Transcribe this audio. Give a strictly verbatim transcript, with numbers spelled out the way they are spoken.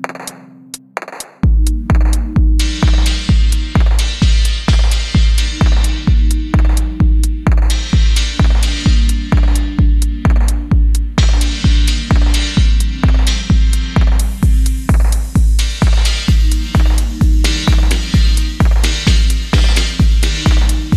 (no speech)